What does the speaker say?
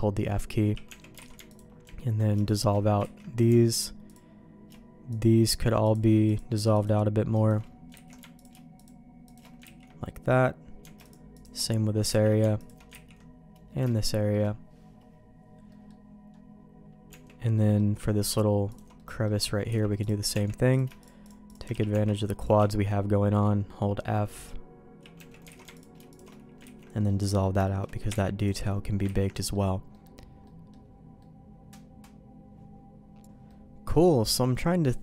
hold the F key, and then dissolve out these. These could all be dissolved out a bit more, like that. Same with this area and this area. And then for this little crevice right here, we can do the same thing. Take advantage of the quads we have going on, hold F, and then dissolve that out because that detail can be baked as well. Cool, so I'm trying to